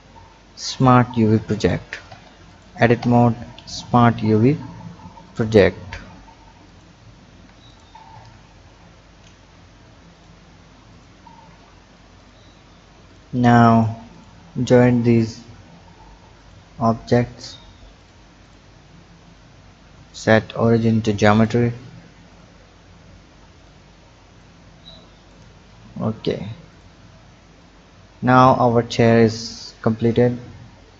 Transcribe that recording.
Smart UV project. Edit mode, Smart UV project. Now join these objects. Set origin to geometry. Okay. Now our chair is completed.